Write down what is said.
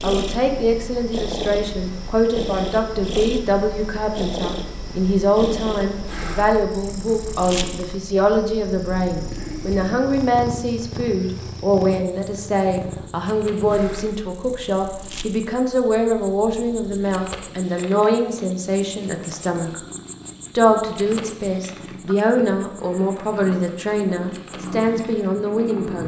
I will take the excellent illustration quoted by Dr. B. W. Carpenter in his old time valuable book of The Physiology of the Brain. When the hungry man sees food, or when, let us say, a hungry boy looks into a cook shop, he becomes aware of a watering of the mouth and a gnawing sensation at the stomach. Dog, to do its best, the owner, or more probably the trainer, stands beyond the winning post.